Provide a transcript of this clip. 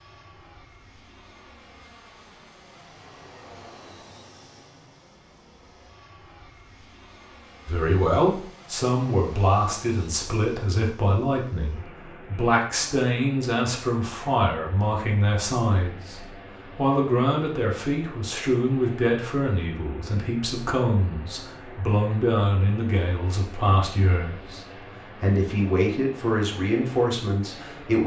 Very well. Some were blasted and split as if by lightning, black stains as from fire marking their sides, while the ground at their feet was strewn with dead fir needles and heaps of cones, blown down in the gales of past years. And if he waited for his reinforcements, it